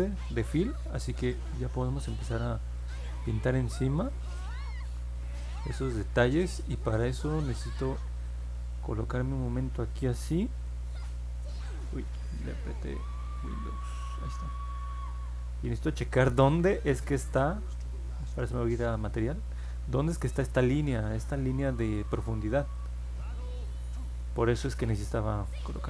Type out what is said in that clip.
de fill, así que ya podemos empezar a pintar encima esos detalles, y para eso necesito colocarme un momento aquí así. Uy, le apreté Windows, ahí está. Y necesito checar dónde es que está, para eso me voy a ir a material, dónde es que está esta línea de profundidad. Por eso es que necesitaba colocar